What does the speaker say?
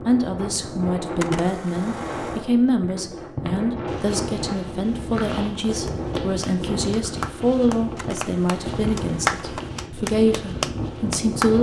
and others who might have been bad men became members and, thus getting a vent for their energies, were as enthusiastic for the law as they might have been against it. Vergeven and seemed to